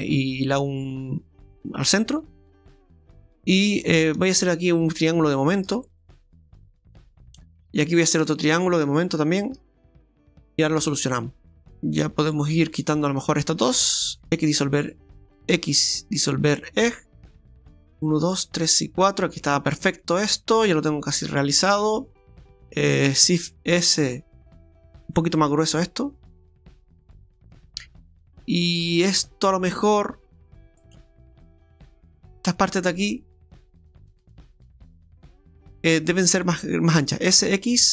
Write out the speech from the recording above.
y la hago al centro. Y voy a hacer aquí un triángulo de momento. Y aquí voy a hacer otro triángulo de momento también. Y ahora lo solucionamos. Ya podemos ir quitando a lo mejor estas dos. X disolver egg. 1, 2, 3 y 4. Aquí estaba perfecto esto. Ya lo tengo casi realizado. Shift S. Un poquito más grueso esto. Y esto a lo mejor. Estas partes de aquí. Deben ser más anchas. SX